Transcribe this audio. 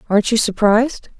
Aren't you surprised?